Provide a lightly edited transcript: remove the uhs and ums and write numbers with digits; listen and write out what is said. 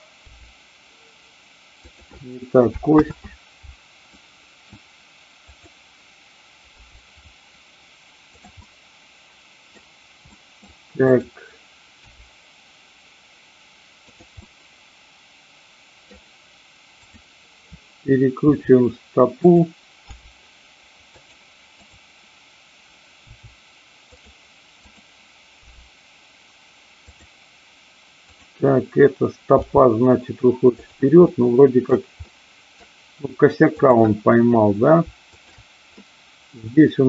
Итак, кость. Так. Перекручиваем стопу. Так, эта стопа, значит, выходит вперед. Ну, вроде как косяка он поймал, да? Здесь он